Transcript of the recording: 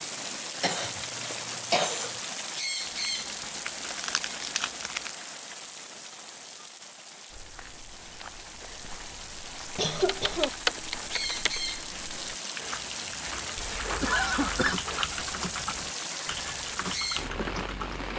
(no speech)